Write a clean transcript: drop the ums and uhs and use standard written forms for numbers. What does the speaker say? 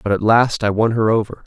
But at last I won her over.